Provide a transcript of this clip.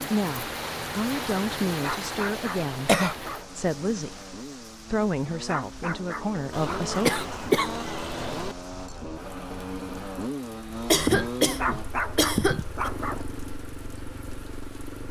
"Now, I don't mean to stir again," said Lizzie, throwing herself into a corner of a sofa.